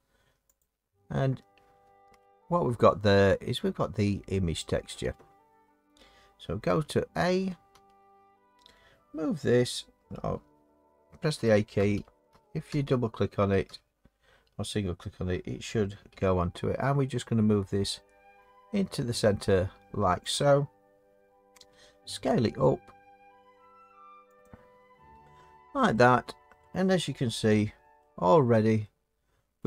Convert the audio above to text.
And what we've got there is we've got the image texture. So go to A, move this, press the A key. If you double click on it or single click on it, it should go onto it. And we're just going to move this into the center like so. Scale it up like that, and as you can see already